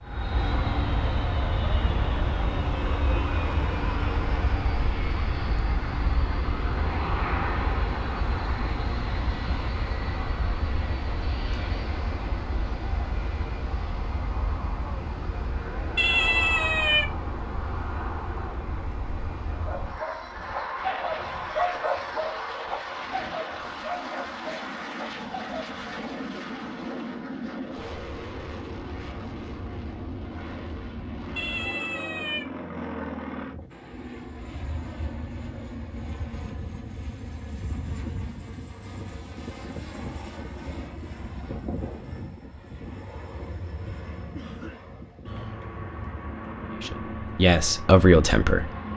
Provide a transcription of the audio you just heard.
Yes, of real temper.